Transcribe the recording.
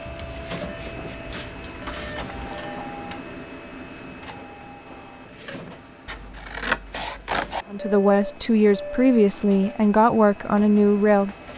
To the west 2 years previously and got work on a new rail